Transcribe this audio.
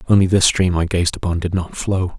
Only this stream I gazed upon did not flow.